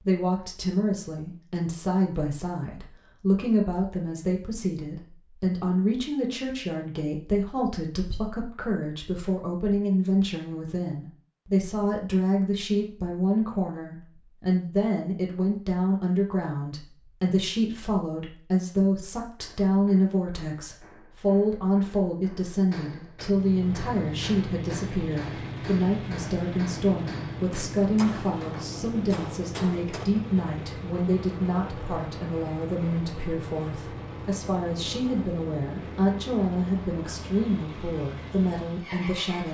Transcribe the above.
They walked timorously and side by side, looking about them as they proceeded, and on reaching the churchyard gate they halted to pluck up courage before opening and venturing within. They saw it drag the sheet by one corner, and then it went down underground, and the sheet followed as though sucked down in a vortex. Fold on fold it descended, till the entire sheet had disappeared. The night was dark and stormy, with scudding clouds so dense as to make deep night when they did not part and allow the moon to peer forth. As far as she had been aware, Aunt Joanna had been extremely poor, the metal and the shadow